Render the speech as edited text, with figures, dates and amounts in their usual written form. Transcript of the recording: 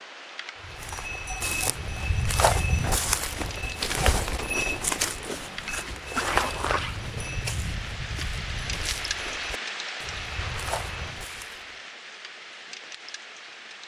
(no speech)